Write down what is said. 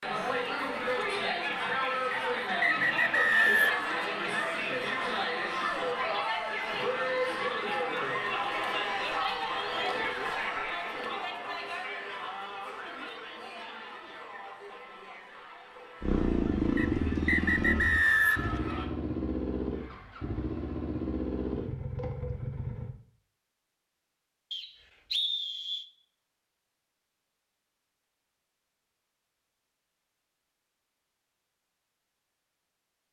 (no speech)